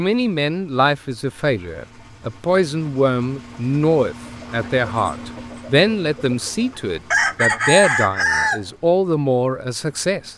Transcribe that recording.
For many men, life is a failure. A poisoned worm gnaweth at their heart. Then let them see to it that their dying is all the more a success.